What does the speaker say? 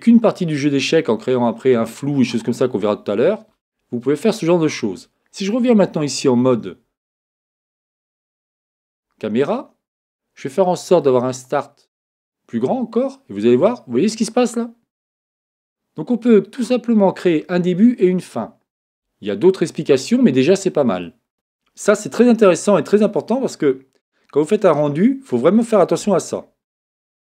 qu'une partie du jeu d'échecs en créant après un flou et des choses comme ça qu'on verra tout à l'heure, vous pouvez faire ce genre de choses. Si je reviens maintenant ici en mode caméra, je vais faire en sorte d'avoir un start plus grand encore, et vous allez voir, vous voyez ce qui se passe là? Donc on peut tout simplement créer un début et une fin. Il y a d'autres explications, mais déjà c'est pas mal. Ça c'est très intéressant et très important parce que quand vous faites un rendu, il faut vraiment faire attention à ça.